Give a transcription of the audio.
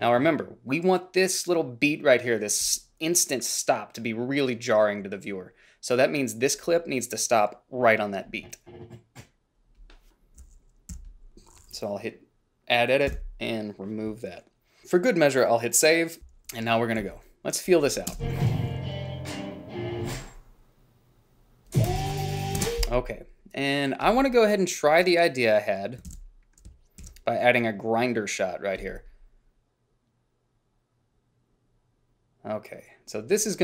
Now remember, we want this little beat right here, this instant stop, to be really jarring to the viewer. So that means this clip needs to stop right on that beat. So I'll hit Add Edit and remove that. For good measure, I'll hit Save, and now we're gonna go. Let's feel this out. Okay, and I wanna go ahead and try the idea I had by adding a grinder shot right here. Okay, so this is